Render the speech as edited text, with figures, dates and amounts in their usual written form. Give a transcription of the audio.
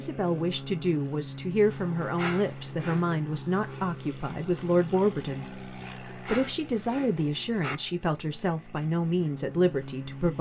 Isabel wished to do was to hear from her own lips that her mind was not occupied with Lord Warburton. But if she desired the assurance, she felt herself by no means at liberty to provide